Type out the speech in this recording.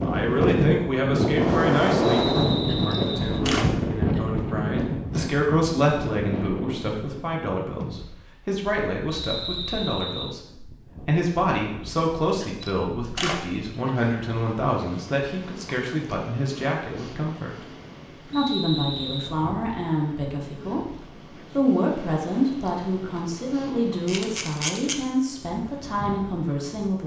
I really think we have escaped very nicely, remarked the Tin Woodman in a tone of pride. The Scarecrow's left leg and boot were stuffed with $5 bills, his right leg was stuffed with $10 bills, and his body so closely filled with 50s, 100s, and 1000s that he could scarcely button his jacket with comfort. Not even by Gilliflower and Becafico, who were present, but who considerately drew aside and spent the time in conversing with